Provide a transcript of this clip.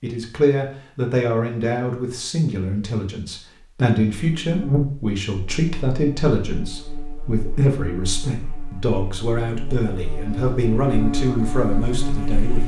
It is clear that they are endowed with singular intelligence, and in future we shall treat that intelligence with every respect. Dogs were out early and have been running to and fro most of the day with